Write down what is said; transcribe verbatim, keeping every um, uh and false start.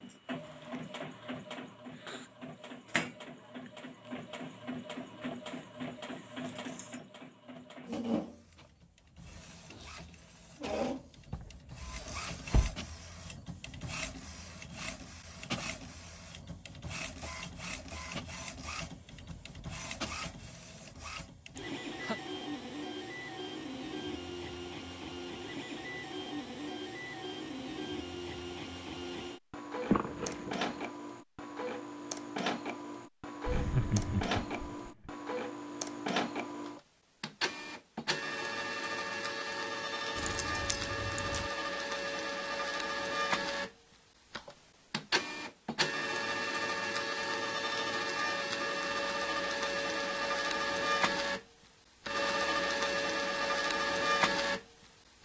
(no speech)